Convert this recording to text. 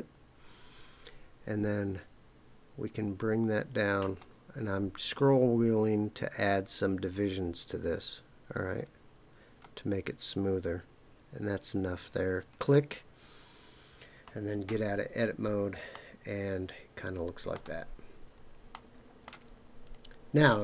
And then we can bring that down, and I'm scroll wheeling to add some divisions to this, alright, to make it smoother. And that's enough there. Click, and then get out of edit mode, and it kind of looks like that. Now